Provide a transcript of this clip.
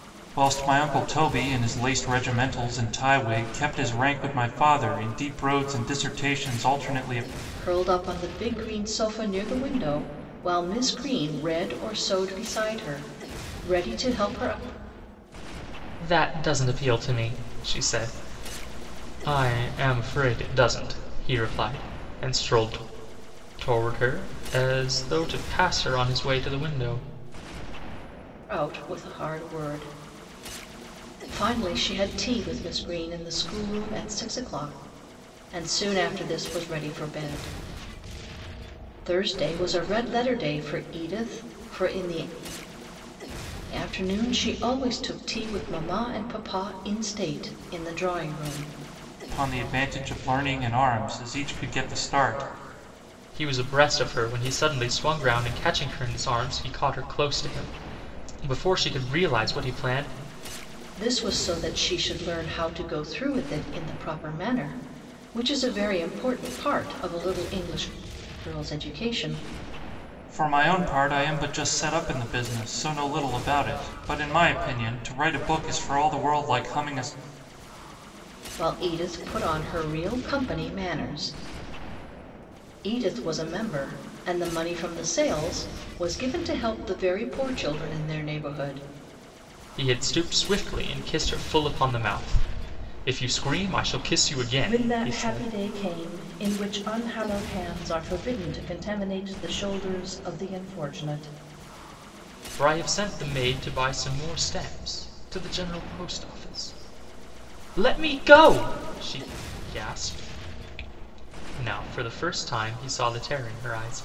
whilst my uncle Toby, in his laced regimentals and tie-wig, kept his rank with my father, in deep roads and dissertations alternately curled up on the big green sofa near the window, while Miss Green read or sewed beside her, ready to help her up. "That doesn't appeal to me," she said. "I am afraid it doesn't," he replied, and strolled toward her, as though to pass her on his way to the window. Out with a hard word. Finally, she had tea with Miss Green in the schoolroom at 6 o'clock, and soon after this was ready for bed. Thursday was a red-letter day for Edith, for in the afternoon she always took tea with Mamma and Papa in state in the drawing-room. Upon the advantage of learning and arms, as each could get the start. He was abreast of her when he suddenly swung round, and catching her in his arms, he caught her close to him. Before she could realize what he planned, this was so that she should learn how to go through with it in the proper manner, which is a very important part of a little English girl's education. For my own part, I am but just set up in the business, so know little about it, but in my opinion, to write a book is for all the world like humming a... While Edith put on her real company manners. Edith was a member, and the money from the sales was given to help the very poor children in their neighborhood. He had stooped swiftly and kissed her full upon the mouth. "If you scream, I shall kiss you again." When that happy day came, in which unhallowed hands are forbidden to contaminate the shoulders of the unfortunate. For I have sent the maid to buy some more stamps to the General Post Office. "Let me go!" she gasped. Now, for the first time, he saw the terror in her eyes.